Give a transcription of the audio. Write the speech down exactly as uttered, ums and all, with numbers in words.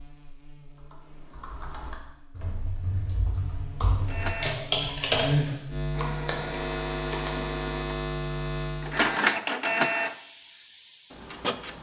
(no speech)